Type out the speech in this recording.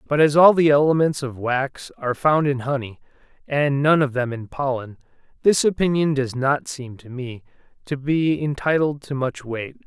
But as all the elements of wax are found in honey, and none of them in pollen, this opinion does not seem to me to be entitled to much weight.